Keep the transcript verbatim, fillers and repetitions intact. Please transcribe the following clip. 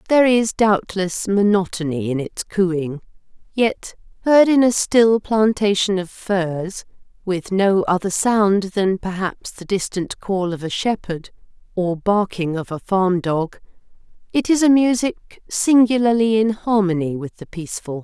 There is doubtless monotony in its cooing, yet, heard in a still plantation of firs, with no other sound than perhaps the distant call of a shepherd or barking of a farm dog, it is a music singularly in harmony with the peaceful.